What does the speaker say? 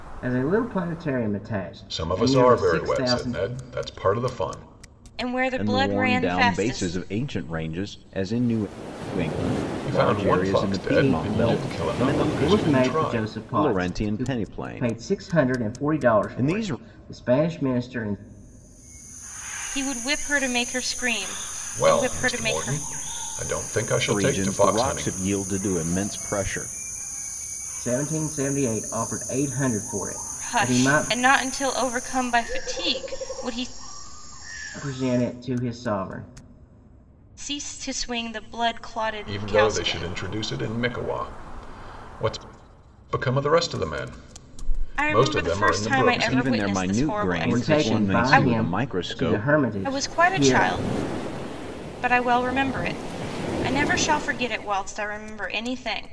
There's a little planetarium attached. Some of us are very wet, said Ned. That's part of the fun. And where the blood ran fastest. And the bases of ancient ranges, as in New England, you found one fox dead, and you didn't kill another because you didn't try. Joseph Potts, Laurentian pennyplane. Paid $640 for it. The Spanish minister and he would whip her to make her scream. Well, whip her to make her. I don't think I shall take to fox hunting. The rocks have yielded to immense pressure. 1778 offered $800 for it. Hush, and not until overcome by fatigue would he present it to his sovereign. Cease to swing the blood-clotted even though they should introduce it in Mickewa. What's become of the rest of the men? Most of them are in the brooks. Even their minute grains that one may see with a microscope. I was quite a child, but I well remember it. I never shall forget it whilst I remember anything.